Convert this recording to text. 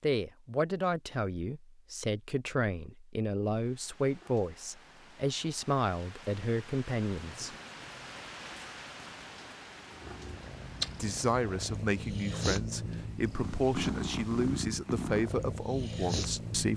"There, what did I tell you?" said Katrine in a low, sweet voice as she smiled at her companions. Desirous of making new friends in proportion as she loses the favour of old ones. See